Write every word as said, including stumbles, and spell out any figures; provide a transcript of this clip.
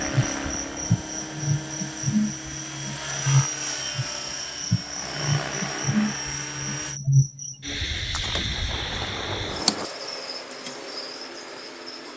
(no speech)